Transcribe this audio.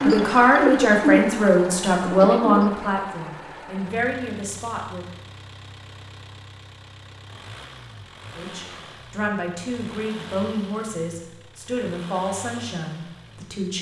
The car in which our friends rode stopped well along the platform and very near the spot which, drawn by 2 great bony horses, stood in the fall sunshine. The 2